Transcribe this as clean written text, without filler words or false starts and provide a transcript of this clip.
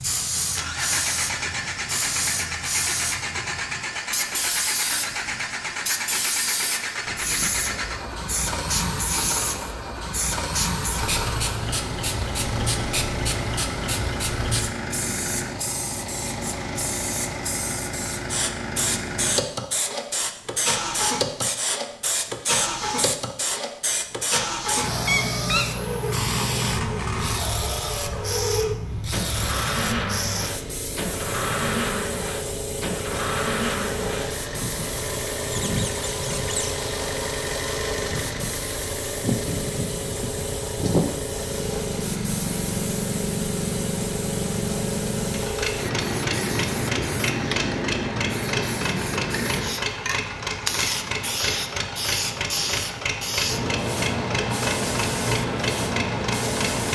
(no speech)